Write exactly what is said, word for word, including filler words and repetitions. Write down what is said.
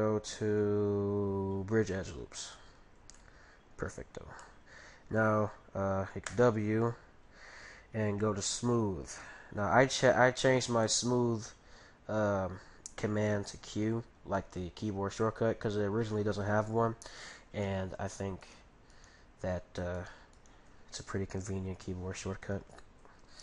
Go to bridge edge loops. Perfecto. Now uh, hit W and go to smooth. Now I ch I changed my smooth um, command to Q, like the keyboard shortcut, because it originally doesn't have one, and I think that uh, it's a pretty convenient keyboard shortcut.